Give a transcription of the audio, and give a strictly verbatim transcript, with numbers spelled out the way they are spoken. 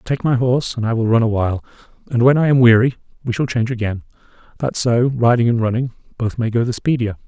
Take my horse, and I will run a while, and when I am weary, we shall change again, that so, riding and running, both may go the speedier.